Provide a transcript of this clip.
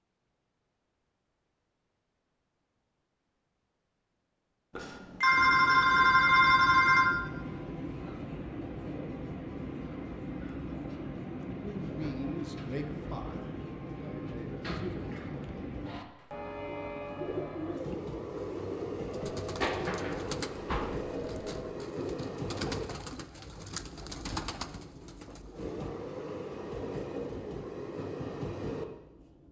Which means make 5.